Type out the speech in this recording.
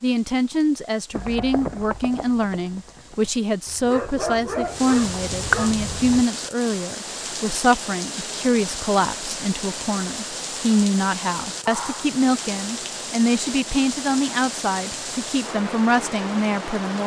The intentions as to reading, working, and learning, which he had so precisely formulated only a few minutes earlier, were suffering a curious collapse into a corner, he knew not how. Best to keep milk in, and they should be painted on the outside to keep them from rusting when they are put in water.